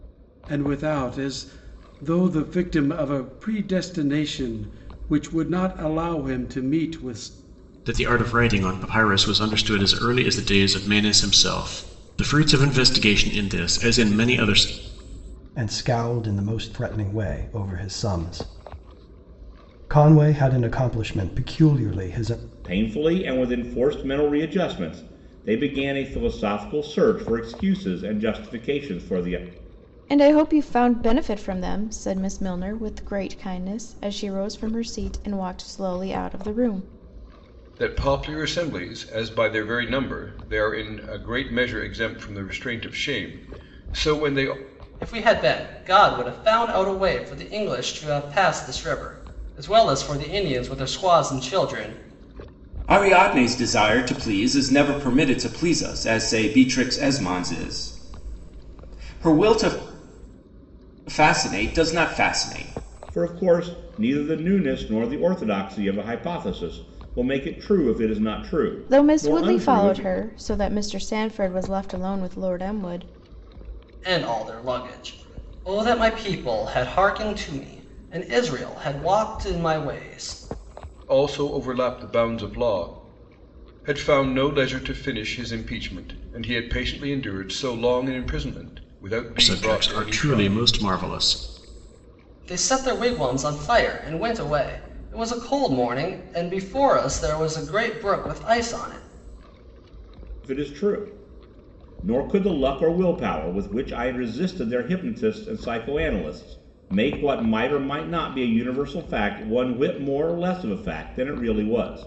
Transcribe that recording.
And without, as though the victim of a predestination which would not allow him to meet with... That the art of writing on papyrus was understood as early as the days of Menes himself. The fruits of investigation in this, as in many others... And scowled in the most threatening way over his sums. Conway had an accomplishment peculiarly his own. Painfully and with enforced mental readjustments, they began a philosophical search for excuses and justifications for the... And I hope you found benefit from them, said Miss Milner with great kindness, as she rose from her seat and walked slowly out of the room. That popular assemblies, as by their very number, they are in a great measure exempt from the restraint of shame, so when they... If we had been, God would have found out a way for the English to have passed this river, as well as for the Indians with their squaws and children. Ariadne's desire to please is never permitted to please us, as, say, Beatrix Esmond's is. Her will to fascinate does not fascinate. For of course, neither the newness nor the orthodoxy of a hypothesis will make it true if it is not true. Though Miss Woodley followed her, so that Mr. Sandford was left alone with Lord Elmwood. And all their luggage. Oh, that my people had hearkened to me, and Israel had walked in my ways. Also overlapped the bounds of law, had found no leisure to finish his impeachment, and he had patiently endured so long an imprisonment, without being brought to any trial. Are truly most marvelous. They set their wigwams on fire, and went away. It was a cold morning, and before us there was a great brook with ice on it. If it is true. Nor could the luck or willpower with which I had resisted their hypnotists and psychoanalysts make what might or might not be a universal fact one whit more or less of a fact than it really was.